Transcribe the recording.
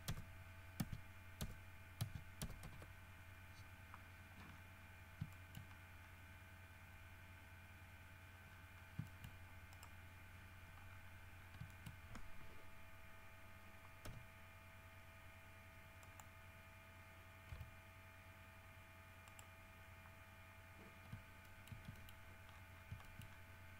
(no speech)